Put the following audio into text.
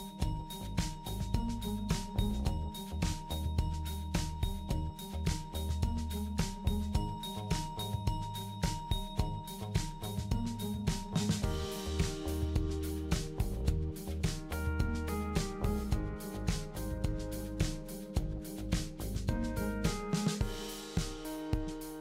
(no speech)